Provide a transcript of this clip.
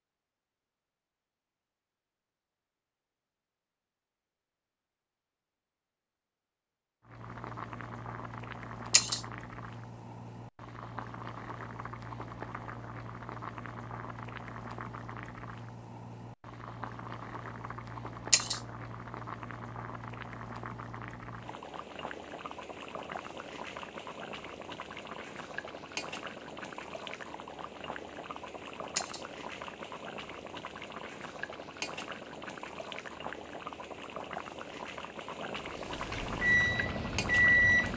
(no speech)